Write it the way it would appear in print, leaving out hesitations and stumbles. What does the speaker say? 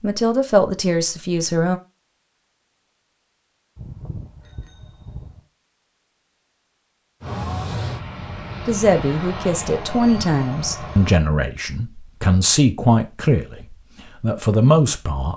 Matilda felt the tears suffuse her own. To Zebby, who kissed it 20 times. Generation can see quite clearly that for the most part